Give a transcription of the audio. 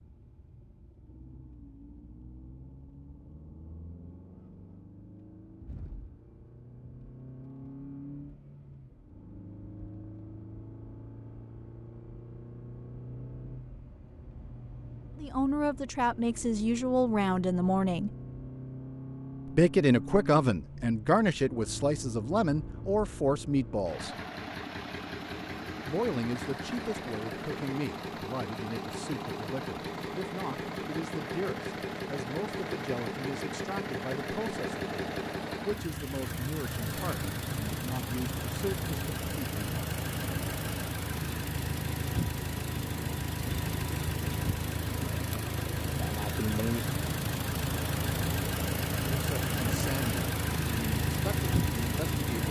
The owner of the trap makes his usual round in the morning. Bake it in a quick oven and garnish it with slices of lemon or force meatballs. Boiling is the cheapest way of cooking meat, provided you make a soup with the liquid. If not, it is the dearest, as most of the gelatin is extracted by the processing plant, which is the most nourishing part, and is not used for soup as the keeping.